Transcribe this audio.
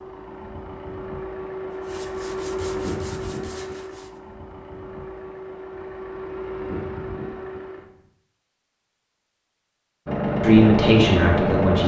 dream imitation actor that when she